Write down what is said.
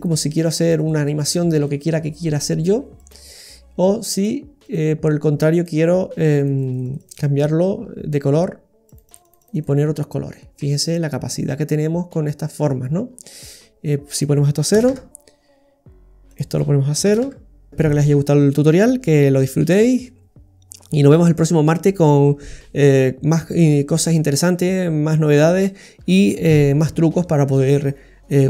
como si quiero hacer una animación de lo que quiera hacer yo, o si por el contrario quiero cambiarlo de color y poner otros colores. Fíjense la capacidad que tenemos con estas formas, ¿no? Si ponemos esto a 0, esto lo ponemos a 0. Espero que les haya gustado el tutorial, que lo disfrutéis. Y nos vemos el próximo martes con más cosas interesantes, más novedades y más trucos para poder